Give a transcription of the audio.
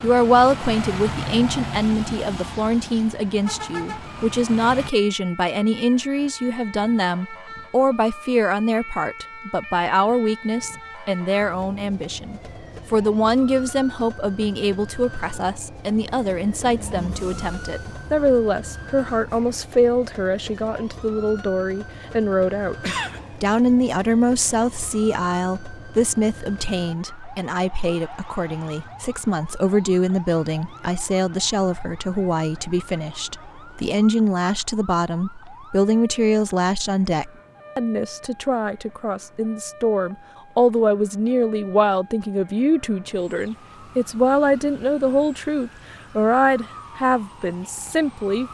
You are well acquainted with the ancient enmity of the Florentines against you, which is not occasioned by any injuries you have done them, or by fear on their part, but by our weakness and their own ambition. For the one gives them hope of being able to oppress us, and the other incites them to attempt it. Nevertheless, her heart almost failed her as she got into the little dory and rowed out. Down in the uttermost South Sea Isle, the smith obtained, and I paid accordingly. 6 months overdue in the building, I sailed the shell of her to Hawaii to be finished. The engine lashed to the bottom, building materials lashed on deck. Madness to try to cross in the storm, although I was nearly wild thinking of you 2 children. It's while I didn't know the whole truth, or I'd have been simply